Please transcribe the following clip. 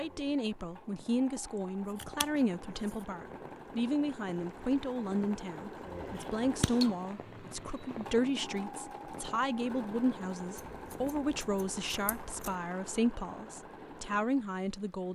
Bright day in April, when he and Gascoigne rode clattering out through Temple Bar, leaving behind them quaint old London town, its blank stone wall, its crooked, dirty streets, its high-gabled wooden houses, over which rose the sharp spire of St. Paul's, towering high into the golden